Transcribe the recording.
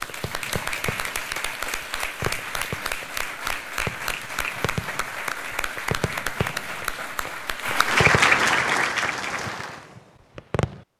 (no speech)